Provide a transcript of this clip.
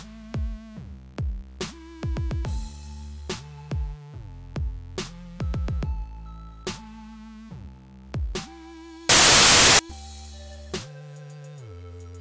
(no speech)